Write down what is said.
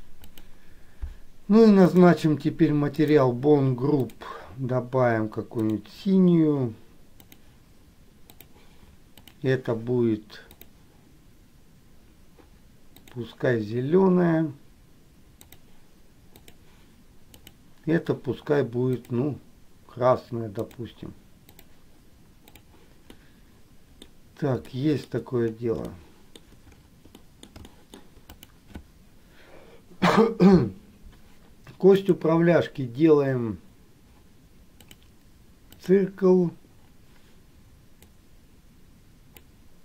Ну и назначим теперь материал Bone Group. Добавим какую-нибудь синюю. Это будет пускай зеленая. Это пускай будет, ну, красная, допустим. Так, есть такое дело. Кость управляшки делаем циркл.